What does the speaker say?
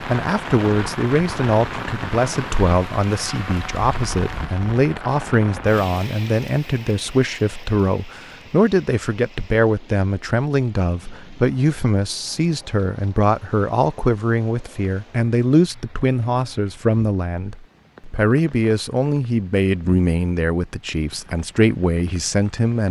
and afterwards they raised an altar to the Blessed 12 on the sea beach opposite, and laid offerings thereon, and then entered their swift-shift row. Nor did they forget to bear with them a trembling dove, but Euphemus seized her and brought her all quivering with fear, and they loosed the twin hawsers from the land. Paraebius only he bade remain there with the chiefs, and straightway he sent him and